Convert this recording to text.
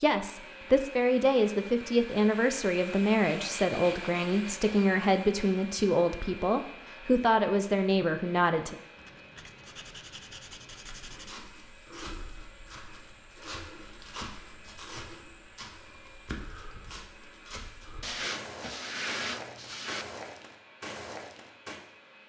Yes, this very day is the 50th anniversary of the marriage, said Old Granny, sticking her head between the two old people, who thought it was their neighbor who nodded to them.